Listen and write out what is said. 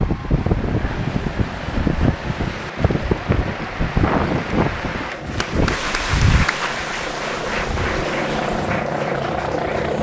(no speech)